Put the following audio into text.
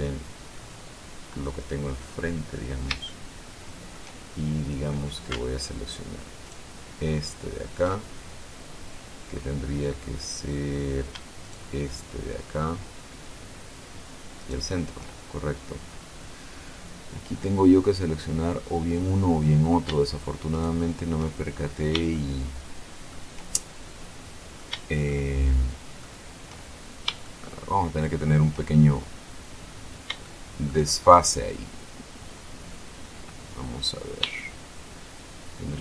lo que tengo enfrente, digamos, y digamos que voy a seleccionar este de acá, que tendría que ser este de acá y el centro, correcto. Aquí tengo yo que seleccionar o bien uno o bien otro. Desafortunadamente no me percaté y vamos a tener que tener un pequeño desfase ahí. Vamos a ver.